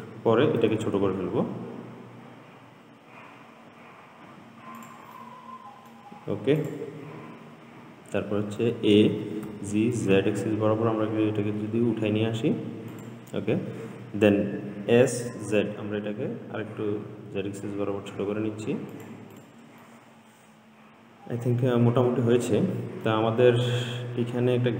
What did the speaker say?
পরে এটাকে ছোট করে ফেলব। ওকে, তারপর হচ্ছে এ জি জেড এক্সিস বরাবর আমরা এটাকে যদি উঠাই নিয়ে আসি, ওকে, দেন এস জেড আমরা এটাকে আরেকটু জেড এক্সিস বরাবর ছোট করে নিচ্ছি। আই থিঙ্ক মোটামুটি হয়েছে। তা আমাদের এখানে একটা